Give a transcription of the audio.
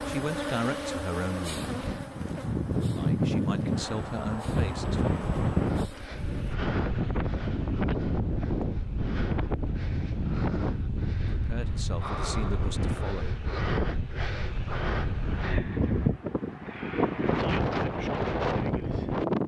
She went direct to her own room, like she might consult her own face as well. Prepared itself for the scene that was to follow.